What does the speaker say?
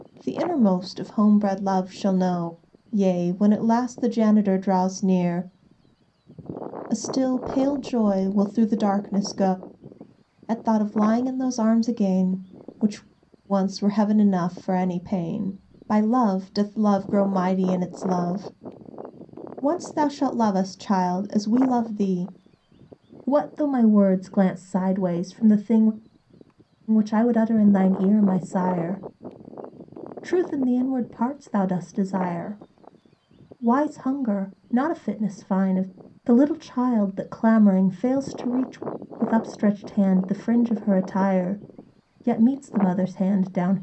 The innermost of home-bred love shall know, yea, when at last the janitor draws near, a still, pale joy will through the darkness go, at thought of lying in those arms again, which once were heaven enough for any pain. By love doth love grow mighty in its love. Once thou shalt love us, child, as we love thee. What though my words glance sideways from the thing which I would utter in thine ear, my sire? Truth in the inward parts thou dost desire. Wise hunger, not a fitness fine of the little child that clamoring fails to reach with upstretched hand the fringe of her attire, yet meets the mother's hand down